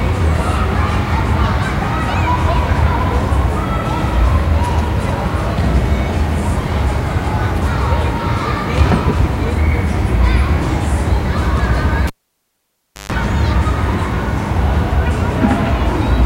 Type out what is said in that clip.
(no speech)